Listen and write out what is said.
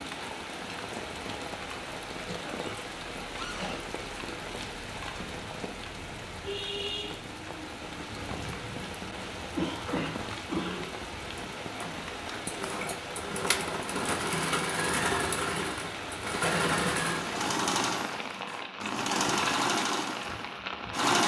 (no speech)